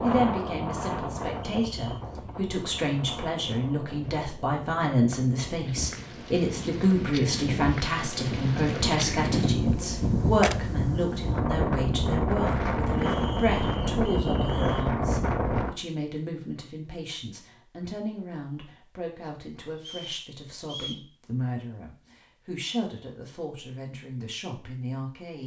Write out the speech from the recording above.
He then became a simple spectator, who took strange pleasure in looking death by violence in the face, in its lugubriously fantastic and grotesque attitudes. Workmen looked him on their way to their work, with a little bread and tools under their arms, which he made a movement of impatience, and turning round, broke out into a fresh fit of sobbing. The murderer, who shuddered at the thought of entering the shop in the arcade,